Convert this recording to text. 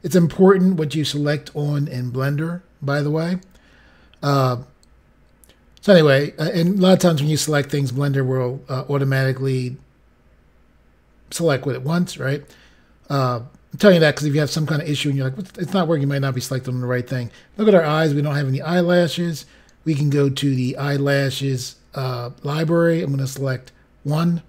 It's important what you select on in Blender, by the way. So anyway, and a lot of times when you select things, Blender will automatically select what it wants, right? I'm telling you that because if you have some kind of issue and you're like, it's not working, you might not be selecting on the right thing. Look at our eyes. We don't have any eyelashes. We can go to the eyelashes library. I'm going to select 1.